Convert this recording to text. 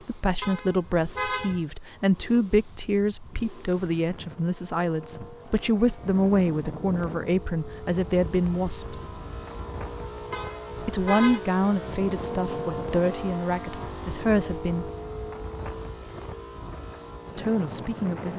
The passionate little breast heaved, and 2 big tears peeped over the edge of Mliss's eyelids, but she whisked them away with the corner of her apron as if they had been wasps. Its one gown of faded stuff was dirty and ragged, as hers had been. The tone of speaking of Mrs.